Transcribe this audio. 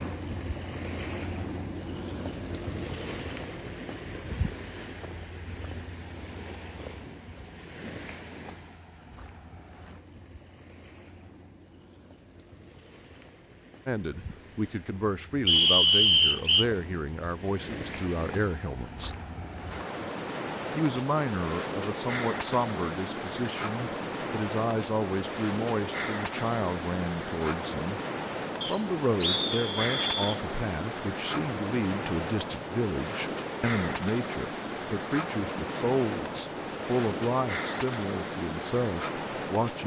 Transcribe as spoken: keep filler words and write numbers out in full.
Landed, we could converse freely without danger of their hearing our voices through our air helmets. He was a miner of a somewhat somber disposition, but his eyes always grew moist when a child ran towards him. From the road there branched off a path which seemed to lead to a distant village. Animate nature, for creatures with souls, full of life similar to himself, watching